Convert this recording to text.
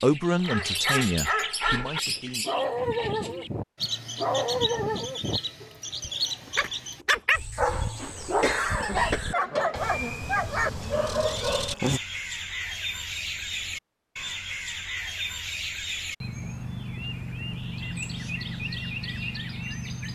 Oberon and Titania, who might have been...